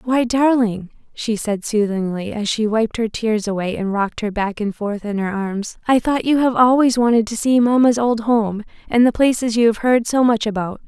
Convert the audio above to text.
"Why, darling," she said soothingly as she wiped her tears away and rocked her back and forth in her arms. "I thought you have always wanted to see Mama's old home and the places you have heard so much about.